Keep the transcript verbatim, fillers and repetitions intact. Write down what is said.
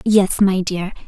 Yes, my dear,